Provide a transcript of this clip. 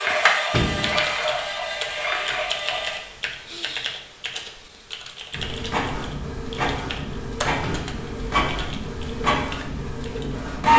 (no speech)